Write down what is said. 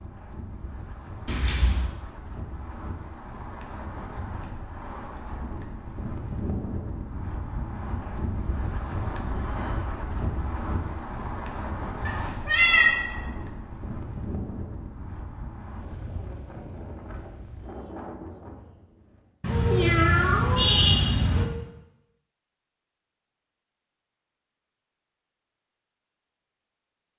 (no speech)